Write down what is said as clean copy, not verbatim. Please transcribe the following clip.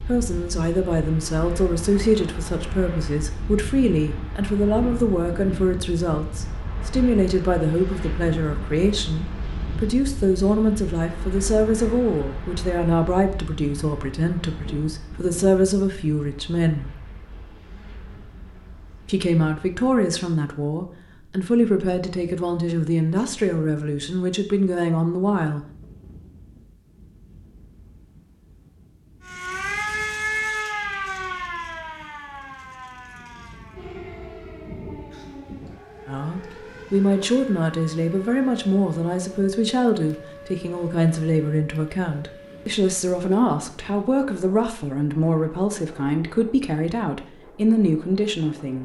Persons, either by themselves or associated for such purposes, would freely, and for the love of the work and for its results, stimulated by the hope of the pleasure of creation, produce those ornaments of life for the service of all, which they are now bribed to produce or pretend to produce for the service of a few rich men. She came out victorious from that war, and fully prepared to take advantage of the Industrial Revolution which had been going on the while. We might shorten our day's labour very much more than I suppose we shall do, taking all kinds of labour into account. Specialists are often asked how work of the rougher and more repulsive kind could be carried out in the new condition of things.